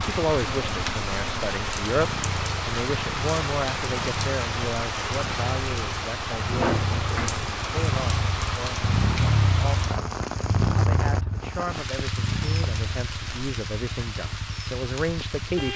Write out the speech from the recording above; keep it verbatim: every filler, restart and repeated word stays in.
People always wish this when they're starting to Europe, and they wish it more and more after they get there and realize what value Rex ideas they have offered historians of all time, how they add to the charm of everything seen and enhance the ease of everything done. So it was arranged that Katie